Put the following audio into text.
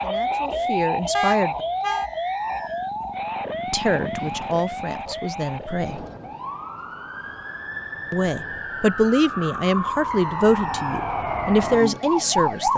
A natural fear inspired terror to which all France was then a prey. But believe me, I am heartily devoted to you, and if there is any service that